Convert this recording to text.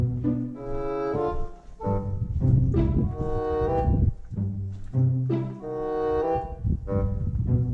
(no speech)